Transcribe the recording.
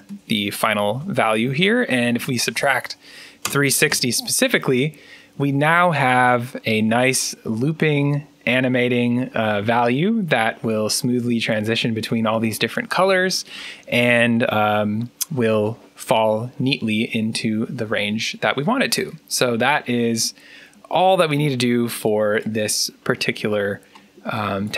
the final value here. And if we subtract 360 specifically, we now have a nice looping, animating value that will smoothly transition between all these different colors and will fall neatly into the range that we want it to. So that is all that we need to do for this particular